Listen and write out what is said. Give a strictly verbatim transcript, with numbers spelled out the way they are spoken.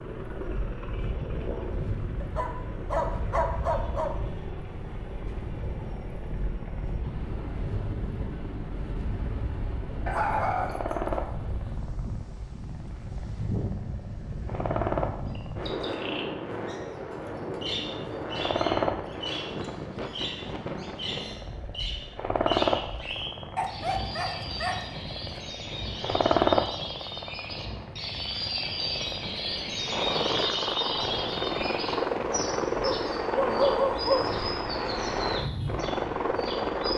(no speech)